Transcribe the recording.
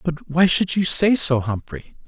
"But why should you say so, Humphrey?"